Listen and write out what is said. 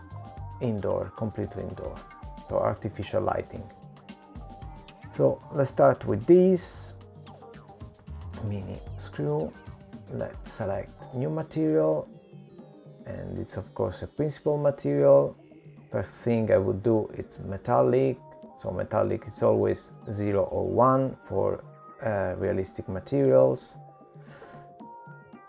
indoor, completely indoor, so artificial lighting. So let's start with this mini screw. Let's select new material, and it's of course a principal material. First thing I would do, it's metallic. So metallic is always 0 or 1 for realistic materials.